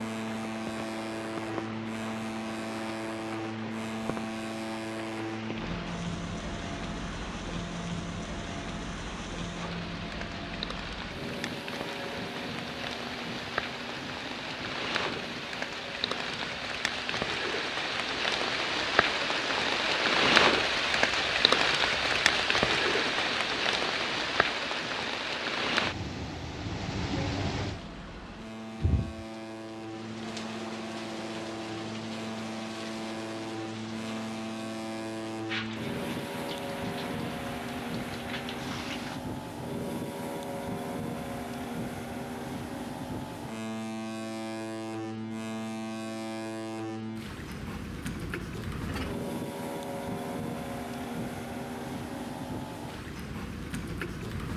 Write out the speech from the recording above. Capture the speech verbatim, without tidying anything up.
(no speech)